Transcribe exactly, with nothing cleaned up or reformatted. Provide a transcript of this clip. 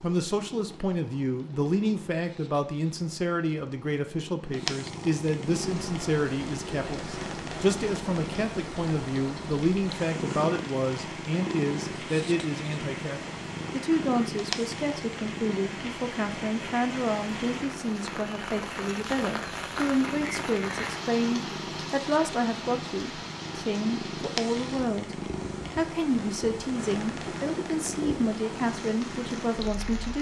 From the socialist point of view, the leading fact about the insincerity of the great official papers is that this insincerity is capitalist. Just as from a Catholic point of view, the leading fact about it was, and is, that it is anti-Catholic. The two dances were scarcely concluded before Catherine found her arm gently seized by her faithful Isabella, who in great spirits exclaimed, "At last I have got you, King, for all the world." "How can you be so teasing? Only conceive, my dear Catherine, what your brother wants me to do."